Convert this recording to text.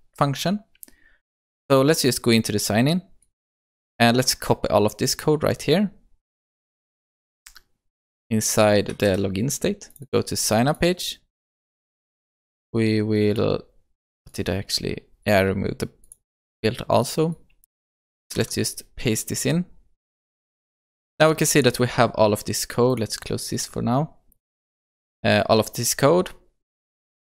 function. So let's just go into the sign-in and let's copy all of this code right here. Inside the login state, we go to sign up page. We will, what did I actually, yeah, remove the build also. So let's just paste this in. Now we can see that we have all of this code. Let's close this for now. All of this code.